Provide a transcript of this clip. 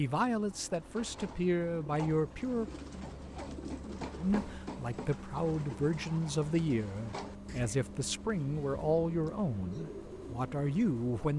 The violets that first appear by your pure, like the proud virgins of the year, as if the spring were all your own. What are you when